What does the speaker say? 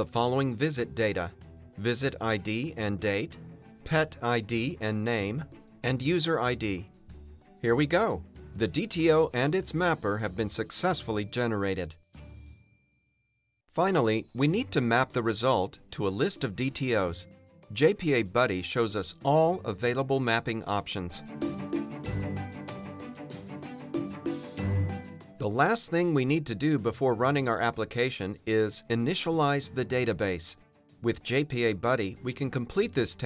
the following visit data: visit ID and date, pet ID and name, and user ID. Here we go. The DTO and its mapper have been successfully generated. Finally, we need to map the result to a list of DTOs. JPA Buddy shows us all available mapping options. The last thing we need to do before running our application is initialize the database. With JPA Buddy, we can complete this task